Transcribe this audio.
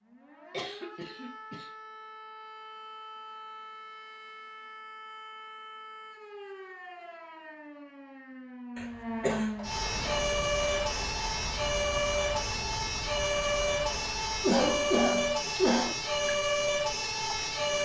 (no speech)